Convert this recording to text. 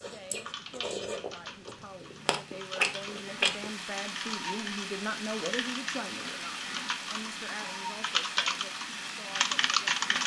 Today, before he was by his colleagues, that they were going to make a damn bad treaty, and he did not know whether he would sign it or not. And Mr. Adams also said that he saw that the rest of the